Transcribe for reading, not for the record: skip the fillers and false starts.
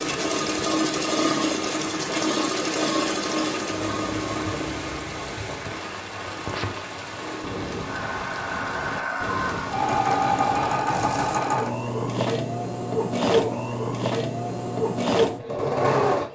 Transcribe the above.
(no speech)